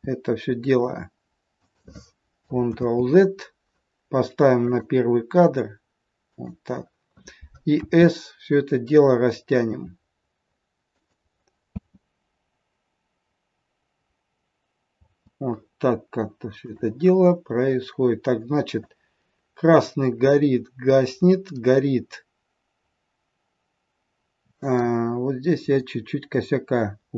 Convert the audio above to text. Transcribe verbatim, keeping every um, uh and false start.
это все дело контрол зет. Поставим на первый кадр. Вот так. И S все это дело растянем. Вот так как-то все это дело происходит. Так, значит, красный горит, гаснет, горит. А, вот здесь я чуть-чуть косяка